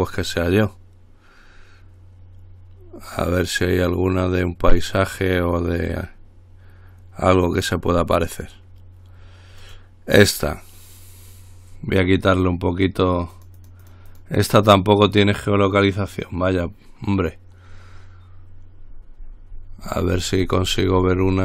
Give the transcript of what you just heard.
Pues que sea yo. A ver si hay alguna de un paisaje o de algo que se pueda parecer. Esta. Voy a quitarle un poquito. Esta tampoco tiene geolocalización. Vaya, hombre. A ver si consigo ver una.